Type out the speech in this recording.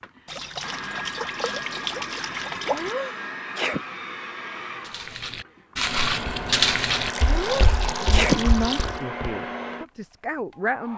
You monster here. Dr. Scout, right on